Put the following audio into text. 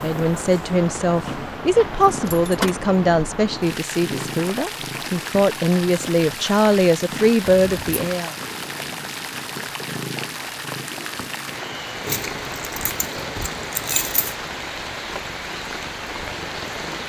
Edwin said to himself, "Is it possible that he's come down specially to see this builder?" He thought enviously of Charlie as a free bird of the air.